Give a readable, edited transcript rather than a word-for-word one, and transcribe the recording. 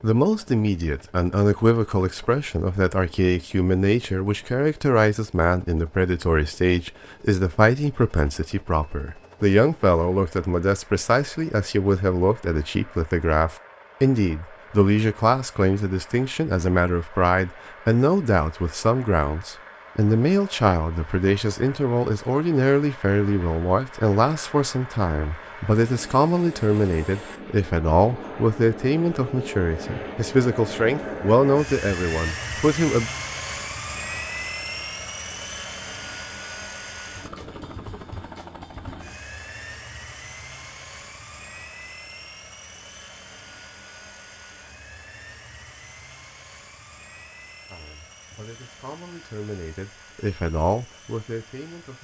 The most immediate and unequivocal expression of that archaic human nature which characterizes man in the predatory stage is the fighting propensity proper. The young fellow looked at Modeste precisely as he would have looked at a cheap lithograph. Indeed, the leisure class claims the distinction as a matter of pride, and no doubt with some grounds. In the male child the predaceous interval is ordinarily fairly well marked and lasts for some time, but it is commonly terminated, if at all, with the attainment of maturity. His physical strength, well known to everyone, put him but it is commonly terminated, if at all, with the attainment of